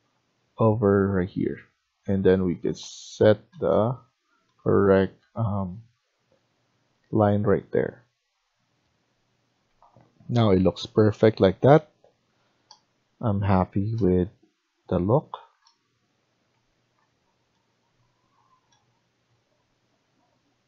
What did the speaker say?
over right here, and then we can set the correct line right there. Now it looks perfect like that. I'm happy with the look.